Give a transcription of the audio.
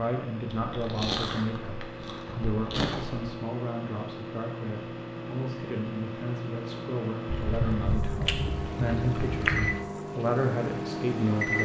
and did not rub off like a makeup. There were also some small round drops of dark red, almost hidden in the fancy red scroll work of the letter mounted towel. The man had pictured her. The latter had escaped me altogether.